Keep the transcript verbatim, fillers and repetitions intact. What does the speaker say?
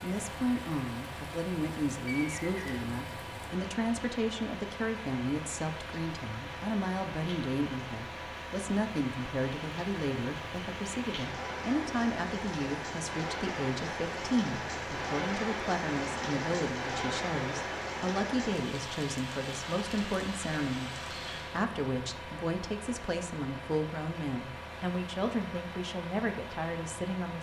From this point on, the flooding went easily and smoothly enough, and the transportation of the Carey family itself to Greentown, on a mild budding day in April, was nothing compared to the heavy labor that had preceded it. Any time after the youth has reached the age of fifteen, according to the cleverness and ability which he shows, a lucky day is chosen for this most important ceremony, after which the boy takes his place among full-grown men. And we children think we shall never get tired of sitting on the